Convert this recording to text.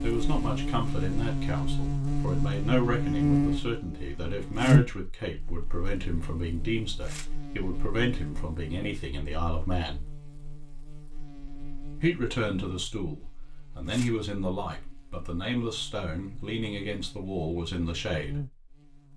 There was not much comfort in that counsel, for it made no reckoning with the certainty that if marriage with Kate would prevent him from being Deemster, it would prevent him from being anything in the Isle of Man. Pete returned to the stool, and then he was in the light, but the nameless stone, leaning against the wall, was in the shade.